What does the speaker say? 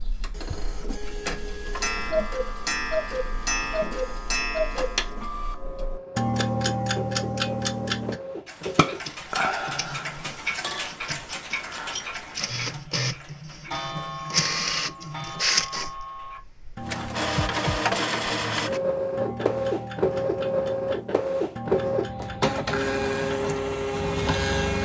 (no speech)